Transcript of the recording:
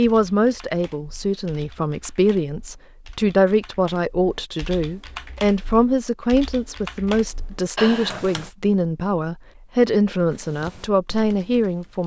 He was most able, certainly from experience, to direct what I ought to do, and from his acquaintance with the most distinguished Whigs then in power, had influence enough to obtain a hearing for